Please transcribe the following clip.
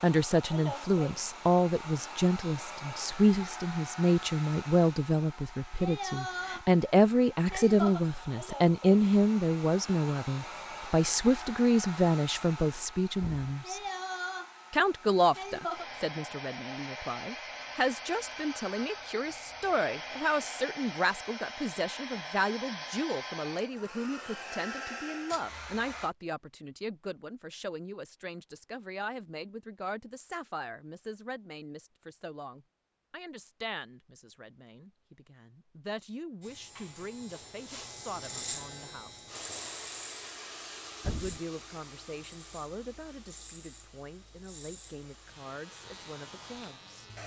Under such an influence all that was gentlest and sweetest in his nature might well develop with rapidity, and every accidental roughness, and in him there was no other, by swift degrees vanish from both speech and manners. "Count Galofta," said Mr. Redmain in reply, "has just been telling me a curious story of how a certain rascal got possession of a valuable jewel from a lady with whom he pretended to be in love, and I thought the opportunity a good one for showing you a strange discovery I have made with regard to the sapphire Mrs. Redmain missed for so long." "I understand, Mrs. Redmain," he began, "that you wish to bring the fate of Sodom upon the house." A good deal of conversation followed about a disputed point in a late game at cards at one of the clubs.